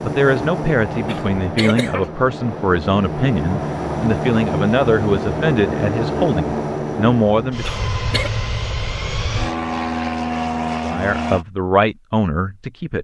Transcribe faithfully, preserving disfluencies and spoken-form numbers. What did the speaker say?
But there is no parity between the feeling of a person for his own opinion and the feeling of another who is offended at his holding, no more than between the desire of the right owner to keep it.